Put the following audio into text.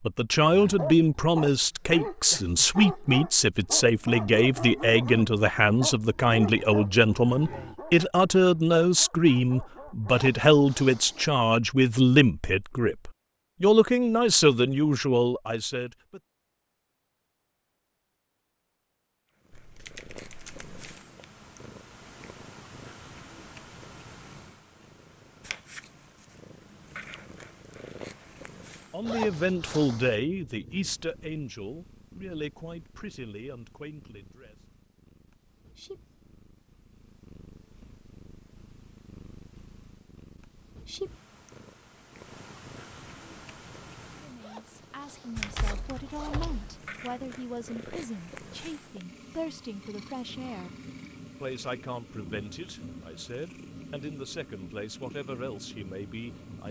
But the child had been promised cakes and sweetmeats if it safely gave the egg into the hands of the kindly old gentleman. It uttered no scream, but it held to its charge with limpet grip. "You're looking nicer than usual," I said, but on the eventful day, the Easter angel, really quite prettily and quaintly dressed, asking himself what it all meant, whether he was in prison, chafing, thirsting for the fresh air. "Place, I can't prevent it," I said, "and in the second place, whatever else he may be,